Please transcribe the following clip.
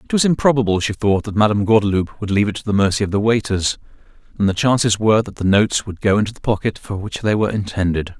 It was improbable, she thought, that Madame Gordeloup would leave it to the mercy of the waiters, and the chances were that the notes would go into the pocket for which they were intended.